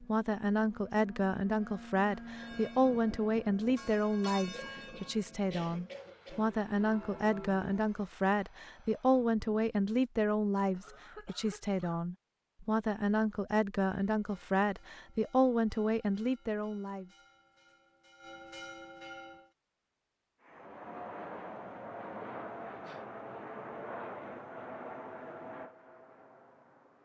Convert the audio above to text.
Mother and Uncle Edgar and Uncle Fred, they all went away and lived their own lives, but she stayed on. Mother and Uncle Edgar and Uncle Fred, they all went away and lived their own lives, but she stayed on. Mother and Uncle Edgar and Uncle Fred, they all went away and lived their own lives.